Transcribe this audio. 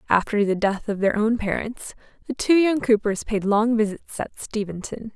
After the death of their own parents, the two young Coopers paid long visits at Steventon.